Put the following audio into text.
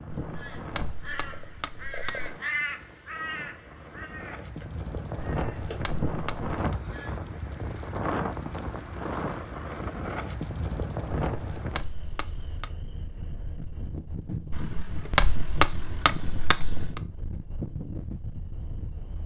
(no speech)